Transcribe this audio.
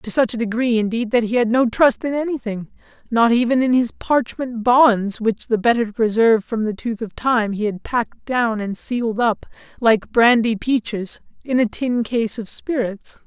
to such a degree, indeed, that he had no trust in anything, not even in his parchment bonds, which, the better to preserve from the tooth of time, he had packed down and sealed up, like brandy peaches, in a tin case of spirits.